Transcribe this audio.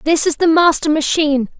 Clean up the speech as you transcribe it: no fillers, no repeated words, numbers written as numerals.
This is the master machine.